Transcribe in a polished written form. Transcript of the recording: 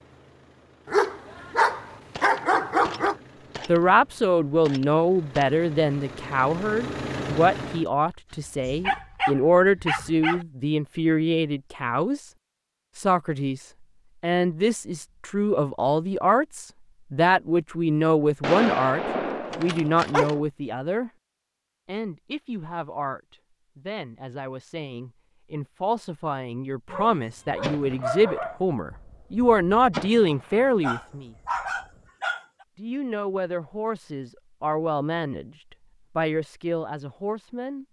The rhapsode will know better than the cowherd what he ought to say in order to soothe the infuriated cows? Socrates, and this is true of all the arts? That which we know with one art, we do not know with the other? And if you have art, then, as I was saying, in falsifying your promise that you would exhibit Homer, you are not dealing fairly with me. Do you know whether horses are well managed by your skill as a horseman